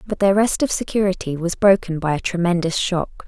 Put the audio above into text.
but their rest of security was broken by a tremendous shock.